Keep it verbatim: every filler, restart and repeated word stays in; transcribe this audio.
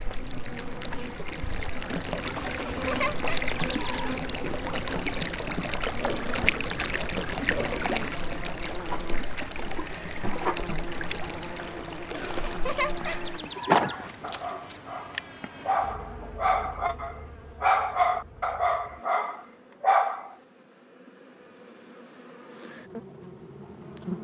(no speech)